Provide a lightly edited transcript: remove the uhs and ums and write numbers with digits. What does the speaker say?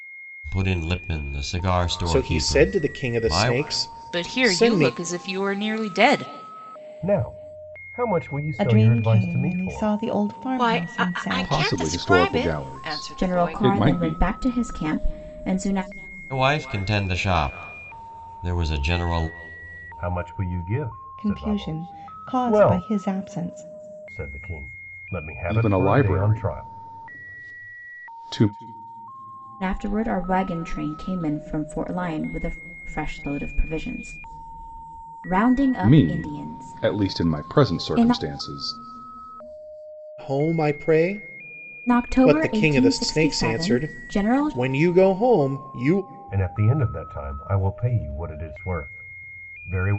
put in Lipman, the cigar storekeeper. So he said to the king of the snakes, "But here you look as if you were nearly dead. Now, how much will you sell your advice to me for?" He saw the old farmhouse and said, "I can't describe it," answered General Carr then went back to his camp, and soon after... "My wife can tend the shop. There was a general..." "How much will you give?" Confusion caused by his absence. Said the king, "Let me have it in a library on trial." Afterward, our wagon train came in from Fort Lyon with a fresh load of provisions. Rounding up Indians. At least in my present circumstances. Home, I pray? In October, but the king of the snakes answered, "General, when you go home, you..." "And at the end of that time, I will pay you what it is worth." Very